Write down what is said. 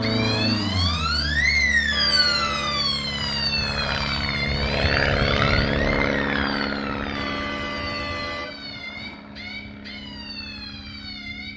(no speech)